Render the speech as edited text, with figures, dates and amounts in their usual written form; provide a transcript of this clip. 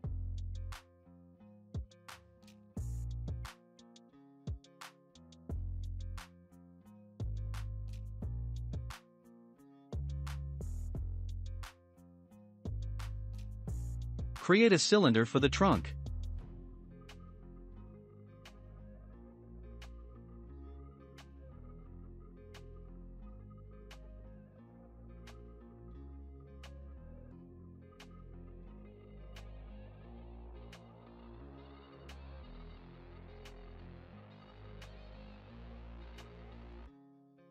Create a cylinder for the trunk.